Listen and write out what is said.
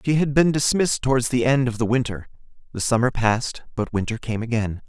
He had been dismissed towards the end of the winter. The summer passed, but winter came again.